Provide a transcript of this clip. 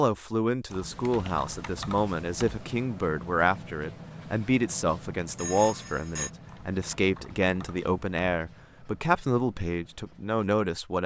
swallow flew into the schoolhouse at this moment as if a kingbird were after it, and beat itself against the walls for a minute, and escaped again to the open air, but Captain Littlepage took no notice whatever.